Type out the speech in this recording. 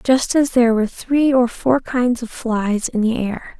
just as there were 3 or 4 kinds of flies in the air.